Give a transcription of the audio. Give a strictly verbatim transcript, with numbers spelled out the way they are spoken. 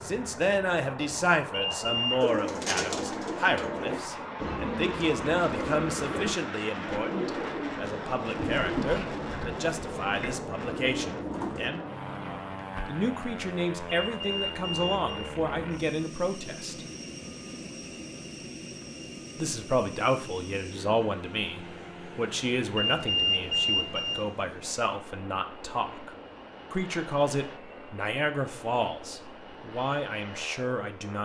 Since then, I have deciphered some more of Adam's hieroglyphs, and think he has now become sufficiently important as a public character to justify this publication. Again? The new creature names everything that comes along before I can get into protest. This is probably doubtful, yet it is all one to me. What she is were nothing to me if she would but go by herself and not talk. Creature calls it Niagara Falls. Why, I am sure I do not